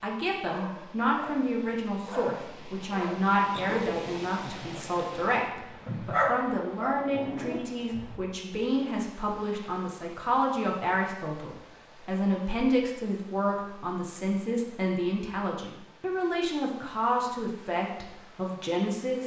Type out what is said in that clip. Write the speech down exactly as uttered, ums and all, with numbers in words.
I get them not from the original source, which I am not erudite enough to consult direct, but from the learned treatise which Bain has published on the Psychology of Aristotle, as an appendix to his work on the Senses and the Intelligence. The relation of cause to effect, of genesis